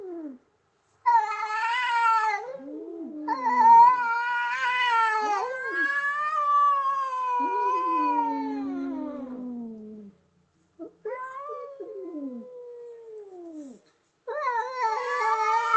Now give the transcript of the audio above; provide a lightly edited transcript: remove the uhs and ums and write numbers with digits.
(no speech)